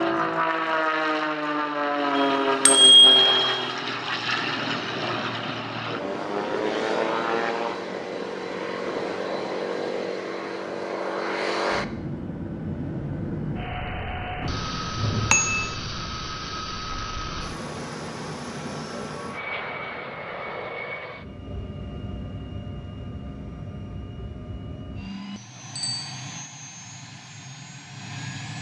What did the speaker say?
(no speech)